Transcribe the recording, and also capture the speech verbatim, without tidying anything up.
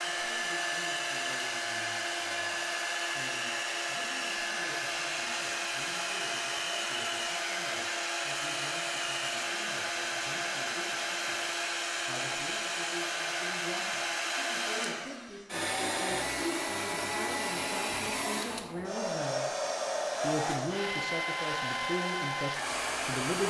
You have been willing to sacrifice material and to deliver